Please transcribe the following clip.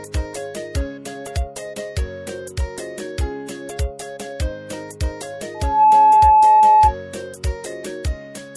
(no speech)